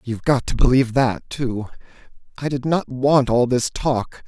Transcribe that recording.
You've got to believe that, too. I did not want all this talk.